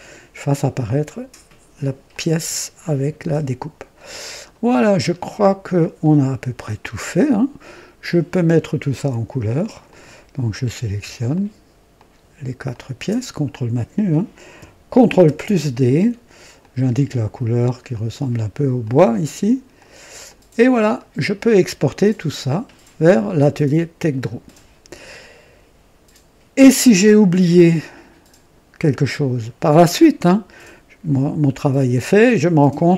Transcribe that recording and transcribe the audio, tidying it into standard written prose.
je fasse apparaître la pièce avec la découpe. Voilà, je crois qu'on a à peu près tout fait, hein. Je peux mettre tout ça en couleur. Donc je sélectionne les 4 pièces, CTRL maintenu, hein. CTRL plus D, j'indique la couleur qui ressemble un peu au bois ici. Et voilà, je peux exporter tout ça vers l'atelier TechDraw. Et si j'ai oublié quelque chose par la suite, hein, mon travail est fait, je me rends compte